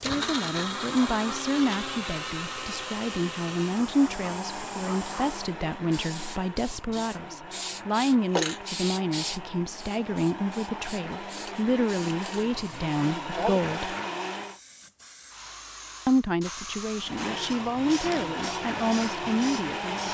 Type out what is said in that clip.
There is a letter written by Sir Matthew Begbie describing how the mountain trails were infested that winter by desperadoes lying in wait for the miners who came staggering over the trail, literally weighted down with gold. Some kind of situation which she voluntarily and almost immediately